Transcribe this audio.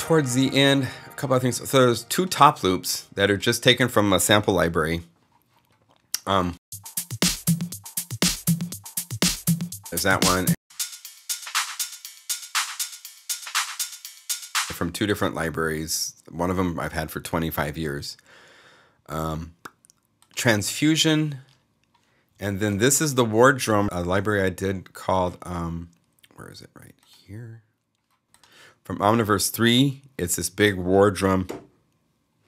Towards the end, a couple of things. So there's 2 top loops that are just taken from a sample library. There's that one. From 2 different libraries. One of them I've had for 25 years. Transfusion. And then this is the War Drum, a library I did called, where is it? Right here. From Omniverse 3, it's this big War Drum